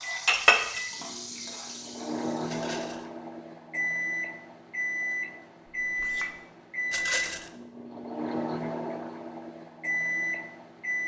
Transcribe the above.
(no speech)